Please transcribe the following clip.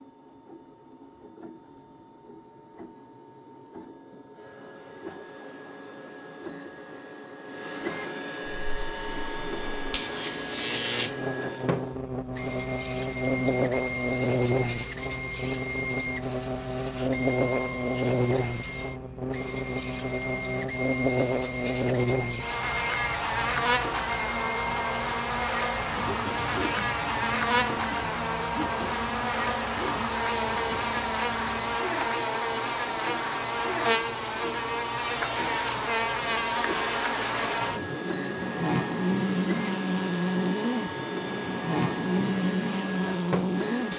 (no speech)